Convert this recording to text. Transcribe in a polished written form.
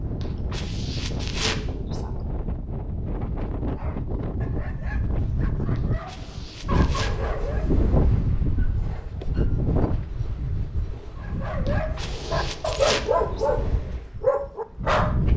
(no speech)